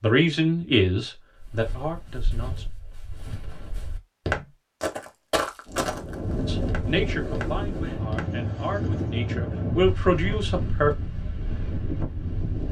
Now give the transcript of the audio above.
The reason is that art does not... Nature combined with art and art with nature will produce a